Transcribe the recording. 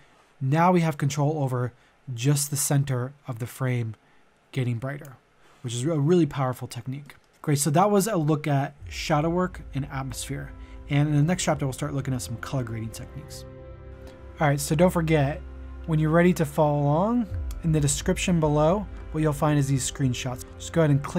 Now we have control over just the center of the frame getting brighter, which is a really powerful technique. Great, so that was a look at shadow work and atmosphere. And in the next chapter, we'll start looking at some color grading techniques. All right, so don't forget, when you're ready to follow along, in the description below, what you'll find is these screenshots. Just go ahead and click